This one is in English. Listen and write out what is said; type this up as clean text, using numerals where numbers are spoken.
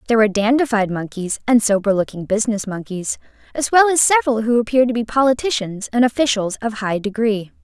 There were dandified monkeys and sober-looking business monkeys, as well as several who appeared to be politicians and officials of high degree.